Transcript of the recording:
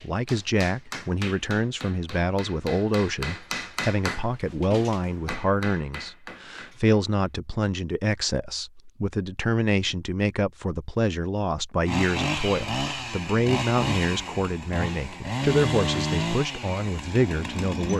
Like as Jack, when he returns from his battles with Old Ocean, having a pocket well lined with hard earnings, fails not to plunge into excess, with a determination to make up for the pleasure lost by years of toil. The brave mountaineers courted merrymaking. To their horses they pushed on with vigor to know the worst.